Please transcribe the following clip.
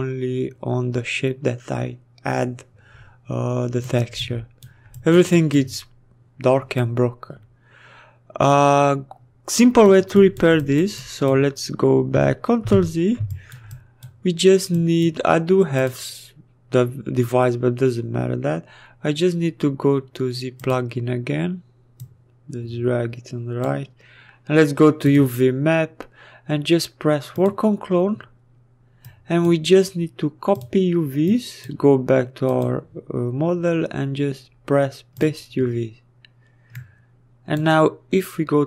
only on the shape that I add the texture. Everything is dark and broken. Simple way to repair this, so let's go back, Ctrl Z. We just need, I do have the device but doesn't matter that. I just need to go to the plugin again, let's drag it on the right, and let's go to UV map and just press work on clone, and we just need to copy UVs, go back to our model and just press paste UVs. And now if we go